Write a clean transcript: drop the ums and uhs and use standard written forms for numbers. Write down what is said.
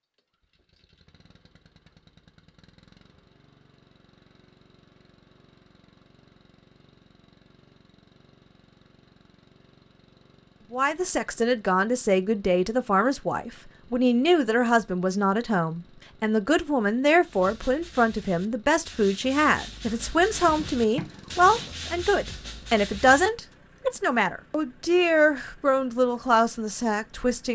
Why the sexton had gone to say good day to the farmer's wife, when he knew that her husband was not at home, and the good woman therefore put in front of him the best food she had. If it swims home to me, well and good, and if it doesn't, it's no matter. "Oh dear!" groaned Little Klaus in the sack, twisting